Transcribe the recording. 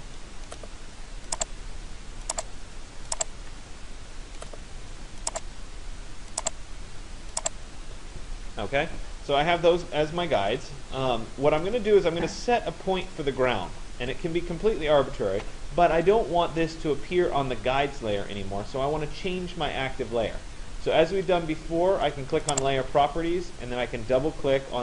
Okay, so I have those as my guides. What I'm going to do is I'm going to set a point for the ground, and it can be completely arbitrary, but I don't want this to appear on the guides layer anymore, so I want to change my active layer. So as we've done before, I can click on layer properties, and then I can double click on